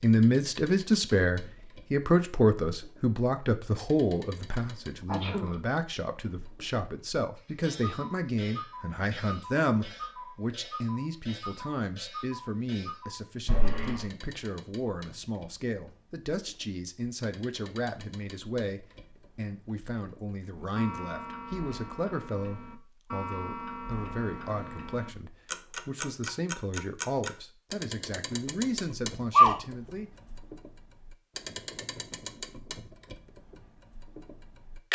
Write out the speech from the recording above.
In the midst of his despair, he approached Porthos, who blocked up the whole of the passage leading from the back shop to the shop itself. Because they hunt my game, and I hunt them, which in these peaceful times is for me a sufficiently pleasing picture of war on a small scale. The Dutch cheese inside which a rat had made his way, and we found only the rind left. He was a clever fellow, although of a very odd complexion, which was the same color as your olives. That is exactly the reason, said Planchet timidly.